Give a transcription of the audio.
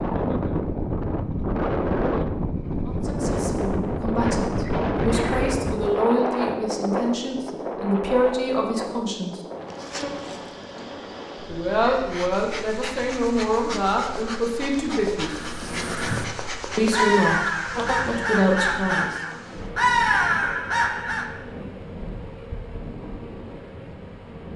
Unsuccessful combatant, he was praised for the loyalty of his intentions and the purity of his conscience. Well, let us say no more of that and proceed to business. These remarked, but without surprise.